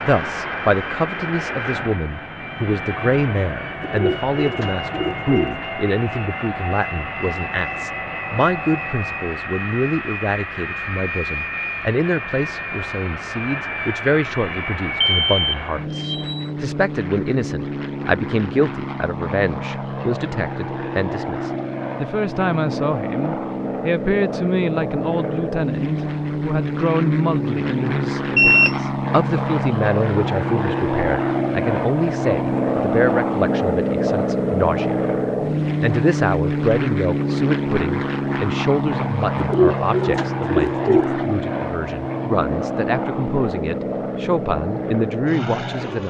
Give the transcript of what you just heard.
Thus, by the covetousness of this woman, who was the grey mare, and the folly of the master, who, in anything but Greek and Latin, was an ass, my good principles were nearly eradicated from my bosom, and in their place were sown seeds which very shortly produced an abundant harvest. Suspected when innocent, I became guilty out of revenge, was detected, and dismissed. The first time I saw him, he appeared to me like an old lieutenant who had grown muddly in his appearance. Of the filthy manner in which our food was prepared, I can only say that the bare recollection of it excites nausea. And to this hour, bread and milk, suet pudding, and shoulders of mutton are objects of my deep-rooted aversion. Runs that after composing it, Chopin, in the dreary watches of the